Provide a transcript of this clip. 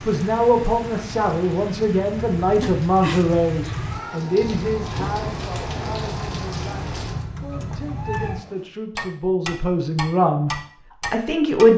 Was now upon the saddle once again the Knight of Monterey, and in his hand while thousands of lances were tilt against the troops of bulls opposing run. I think it would